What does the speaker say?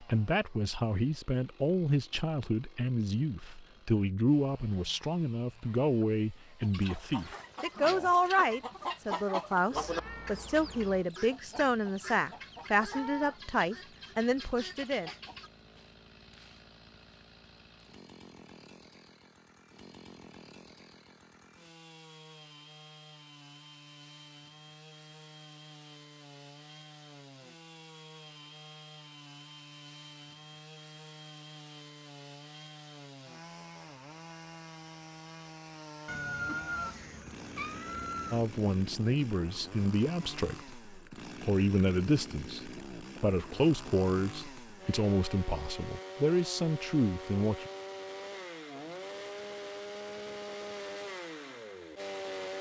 And that was how he spent all his childhood and his youth, till he grew up and was strong enough to go away and be a thief. "It goes all right," said Little Klaus, but still he laid a big stone in the sack, fastened it up tight, and then pushed it in. Of one's neighbors in the abstract, or even at a distance, but at close quarters, it's almost impossible. There is some truth in what